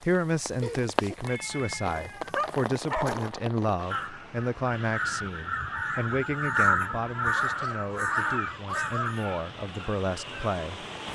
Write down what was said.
Pyramus and Thisbe commit suicide for disappointment in love in the climax scene, and waking again, Bottom wishes to know if the Duke wants any more of the burlesque play.